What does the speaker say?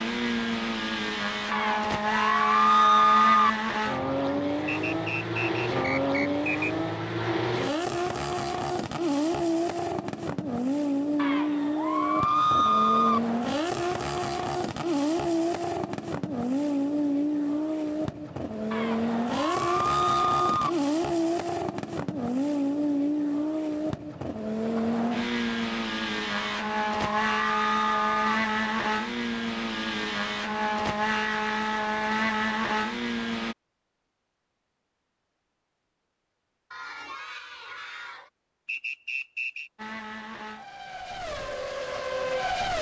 (no speech)